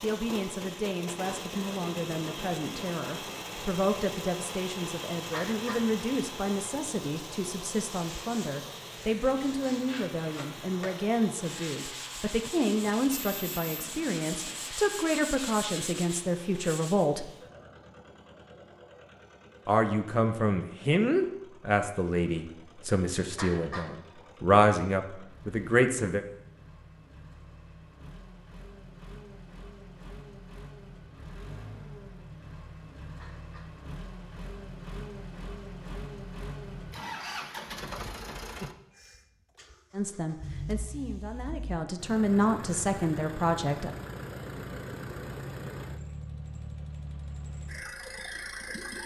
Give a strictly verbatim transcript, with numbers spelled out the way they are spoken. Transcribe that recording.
The obedience of the Danes lasted no longer than the present terror, provoked at the devastations of Edward and even reduced by necessity to subsist on plunder. They broke into a new rebellion and were again subdued, but the king, now instructed by experience, took greater precautions against their future revolt. "Are you come from him?" asked the lady. So Mister Steele went on, rising up with a great severity. Against them, and seemed on that account determined not to second their project.